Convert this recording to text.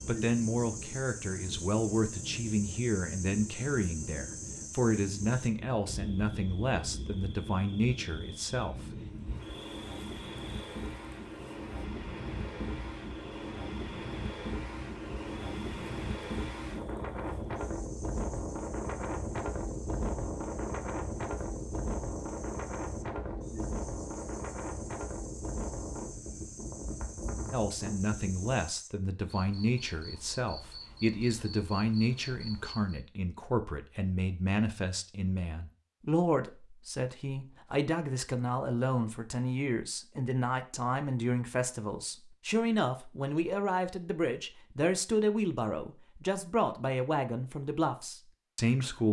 But then moral character is well worth achieving here and then carrying there, for it is nothing else and nothing less than the divine nature itself. Else and nothing less than the divine nature itself. It is the divine nature incarnate, incorporate, and made manifest in man. "Lord," said he, "I dug this canal alone for 10 years, in the night time and during festivals." Sure enough, when we arrived at the bridge, there stood a wheelbarrow, just brought by a wagon from the bluffs. Same school